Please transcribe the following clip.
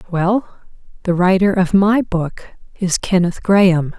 Well, the writer of my book is Kenneth Grahame.